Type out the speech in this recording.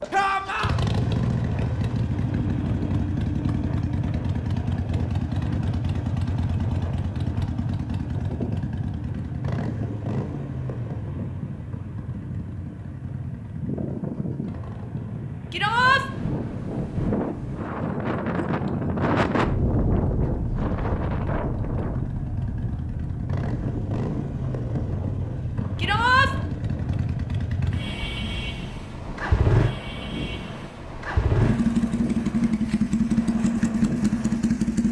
Come on! Get off! Get off!